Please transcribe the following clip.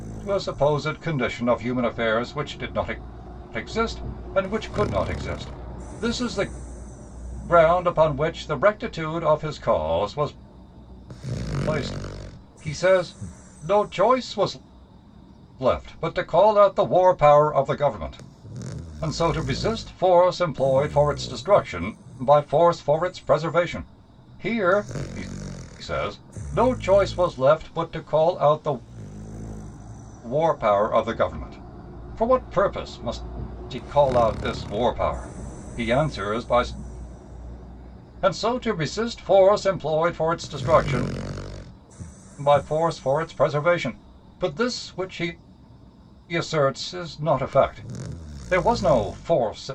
to a supposed condition of human affairs which did not exist and which could not exist. This is the ground upon which the rectitude of his cause was placed. He says, no choice was left but to call out the war power of the government, and so to resist force employed for its destruction by force for its preservation. Here, he says, no choice was left but to call out the war power of the government. For what purpose must he call out this war power? He answers by, and so to resist force employed for its destruction by force for its preservation. But this which he asserts is not a fact. There was no force